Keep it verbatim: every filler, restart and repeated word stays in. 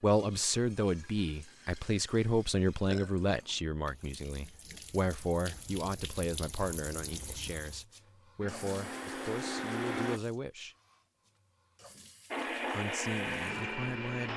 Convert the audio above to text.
Well, absurd though it be, I place great hopes on your playing of roulette, she remarked musingly. Wherefore, you ought to play as my partner in unequal shares. Wherefore, of course, you will do as I wish. Unseen, inquired Wyatt.